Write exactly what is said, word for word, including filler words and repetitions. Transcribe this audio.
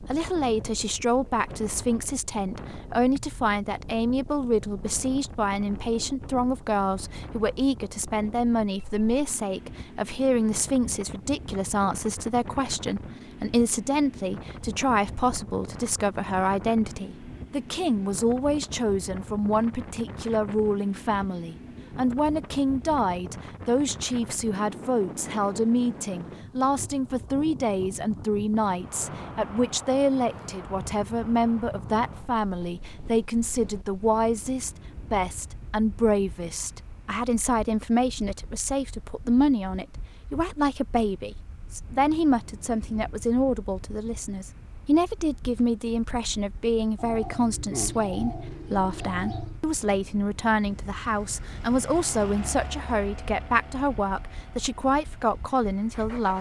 A little later she strolled back to the Sphinx's tent, only to find that amiable Riddle besieged by an impatient throng of girls who were eager to spend their money for the mere sake of hearing the Sphinx's ridiculous answers to their question, and incidentally to try if possible to discover her identity. The king was always chosen from one particular ruling family, and when a king died, those chiefs who had votes held a meeting lasting for three days and three nights, at which they elected whatever member of that family they considered the wisest, best and bravest. I had inside information that it was safe to put the money on it. You act like a baby. Then he muttered something that was inaudible to the listeners. He never did give me the impression of being a very constant swain, laughed Anne. He was late in returning to the house, and was also in such a hurry to get back to her work that she quite forgot Colin until the last